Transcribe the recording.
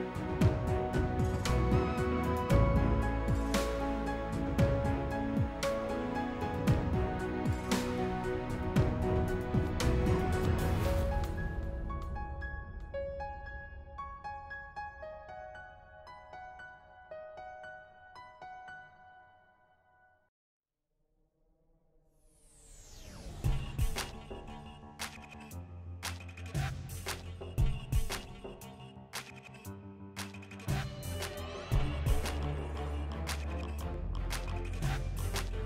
(no speech)